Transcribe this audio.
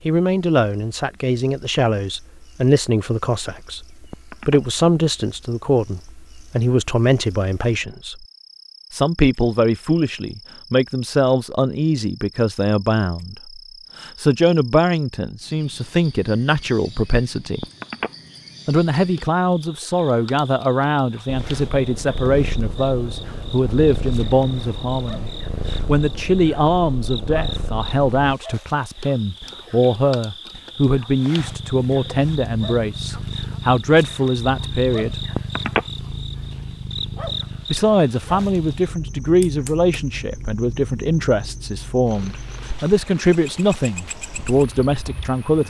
He remained alone and sat gazing at the shallows and listening for the Cossacks, but it was some distance to the cordon, and he was tormented by impatience. Some people very foolishly make themselves uneasy because they are bound. Sir Jonah Barrington seems to think it a natural propensity. And when the heavy clouds of sorrow gather around the anticipated separation of those who had lived in the bonds of harmony, when the chilly arms of death are held out to clasp him or her who had been used to a more tender embrace, how dreadful is that period! Besides, a family with different degrees of relationship and with different interests is formed, and this contributes nothing towards domestic tranquillity.